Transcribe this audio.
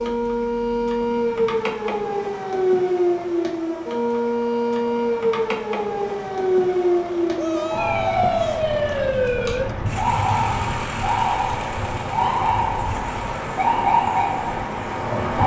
(no speech)